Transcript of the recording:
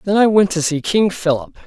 Then I went to see King Philip,